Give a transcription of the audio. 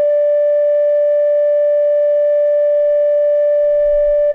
(no speech)